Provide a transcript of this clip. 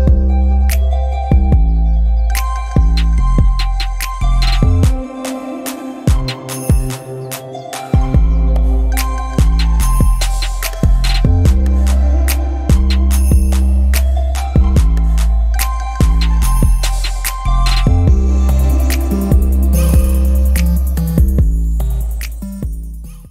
(no speech)